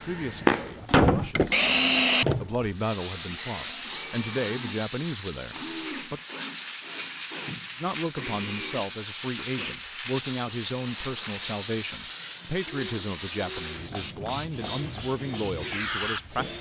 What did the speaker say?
Previously, on the Russians, a bloody battle had been fought, and today the Japanese were there. But did not look upon himself as a free agent, working out his own personal salvation. The patriotism of the Japanese is blind and unswerving loyalty to what is practically